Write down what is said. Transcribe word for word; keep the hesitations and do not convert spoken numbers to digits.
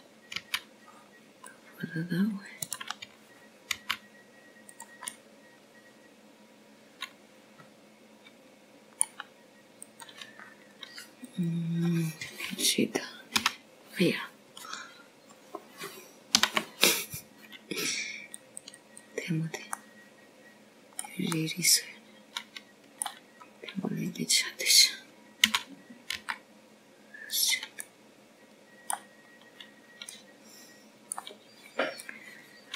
Put it that way. Mm, uscita via. Temate ririse. Temole geçatiş.